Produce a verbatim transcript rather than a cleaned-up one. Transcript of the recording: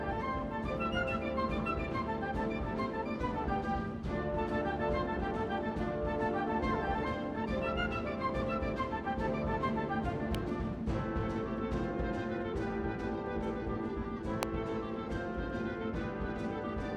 (no speech)